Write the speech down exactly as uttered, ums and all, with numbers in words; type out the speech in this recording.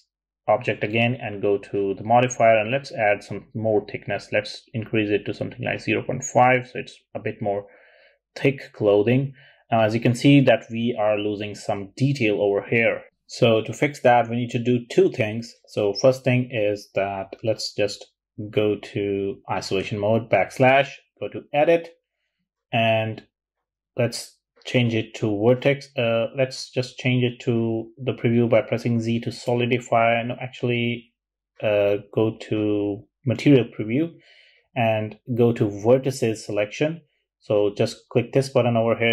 object again and go to the modifier, and let's add some more thickness. Let's increase it to something like zero point five, so it's a bit more thick clothing. Now, as you can see that we are losing some detail over here. So to fix that, we need to do two things. So first thing is that let's just go to isolation mode, backslash, go to edit, and let's change it to vertex. Uh, let's just change it to the preview by pressing Z to solidify, and actually uh, go to material preview and go to vertices selection. So just click this button over here.